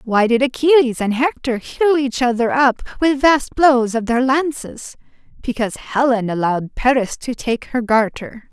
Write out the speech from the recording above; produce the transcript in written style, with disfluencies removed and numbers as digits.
Why did Achilles and Hector heal each other up with vast blows of their lances? Because Helen allowed Paris to take her garter.